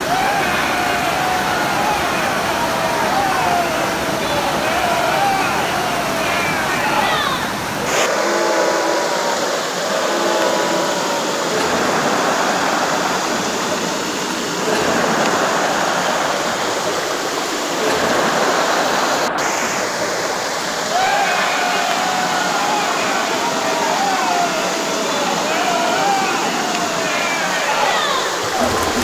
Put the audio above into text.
(no speech)